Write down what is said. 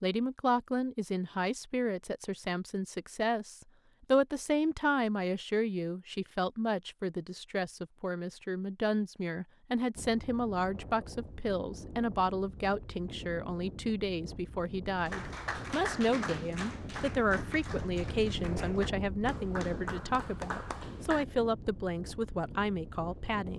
Lady Maclaughlan is in high spirits at Sir Sampson's success, though at the same time, I assure you, she felt much for the distress of poor Mr. Dunsmuir, and had sent him a large box of pills and a bottle of gout tincture only 2 days before he died. You must know, Graham, that there are frequently occasions on which I have nothing whatever to talk about, so I fill up the blanks with what I may call padding.